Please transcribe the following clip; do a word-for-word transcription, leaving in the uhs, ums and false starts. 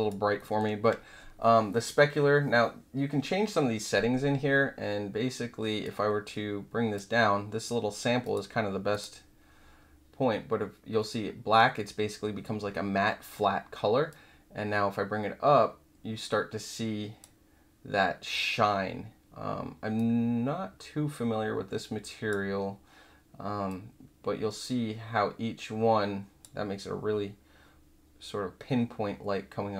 little bright for me, but um, the specular, now you can change some of these settings in here, and basically if I were to bring this down, this little sample is kind of the best point, but if you'll see it black, it's basically becomes like a matte flat color, and now if I bring it up, you start to see that shine. Um, I'm not too familiar with this material, um, but you'll see how each one, that makes it a really sort of pinpoint light coming